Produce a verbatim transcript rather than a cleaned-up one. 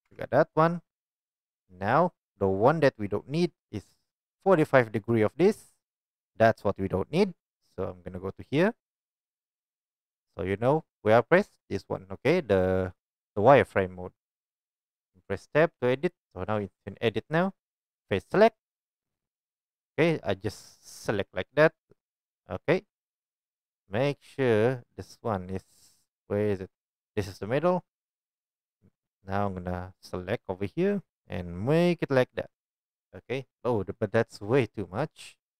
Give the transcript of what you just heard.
We got that one. Now, the one that we don't need is forty-five degree of this. That's what we don't need. So I'm going to go to here. So you know, we are pressed this one, okay, the, the wireframe mode. Press tab to edit. So now it's in edit now. Face select. Okay, I just select like that. Okay. Make sure this one is, where is it? This is the middle. Now I'm gonna select over here and make it like that. Okay. Oh, but that's way too much.